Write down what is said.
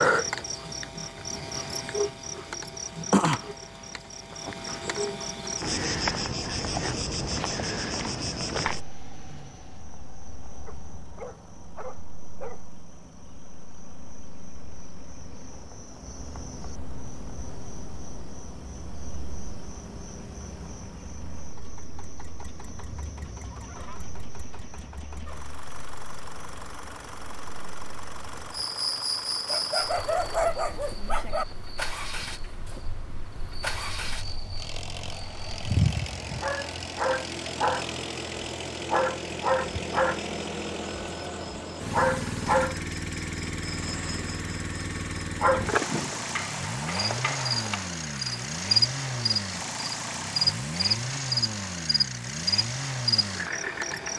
(no speech)